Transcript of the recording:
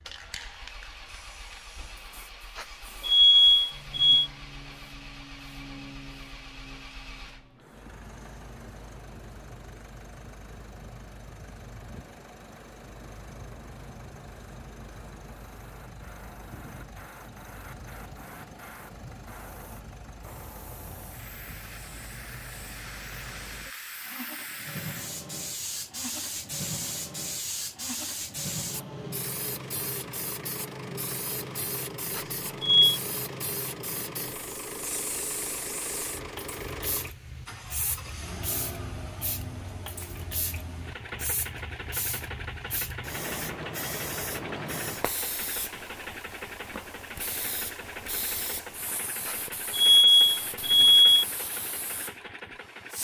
(no speech)